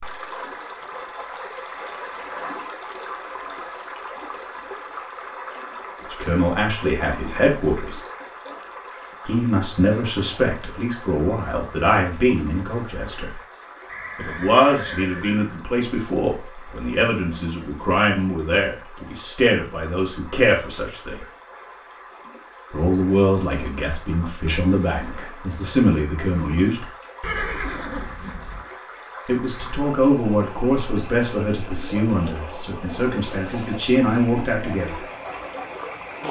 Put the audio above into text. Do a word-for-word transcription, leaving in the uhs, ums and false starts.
Colonel Ashley had his headquarters. He must never suspect, at least for a while, that I have been in Colchester. If it was, he'd have been at the place before, when the evidences of the crime were there, to be stared at by those who care for such things. For all the world like a gasping fish on the bank, was the simile the Colonel used. It was to talk over what course was best for her to pursue under certain circumstances that she and I walked out together.